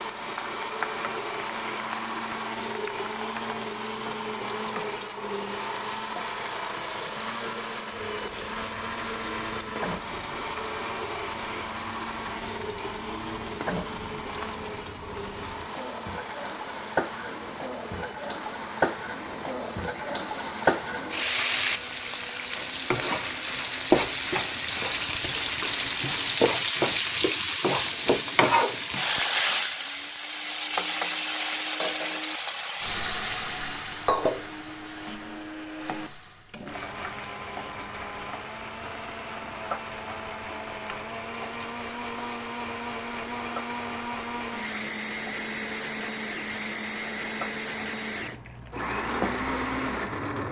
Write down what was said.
(no speech)